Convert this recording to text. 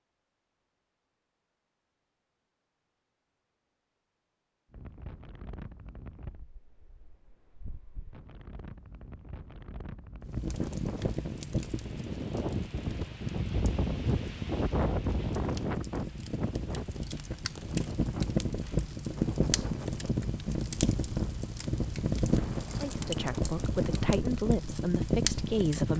I used a checkbook with the tightened lips and the fixed gaze of a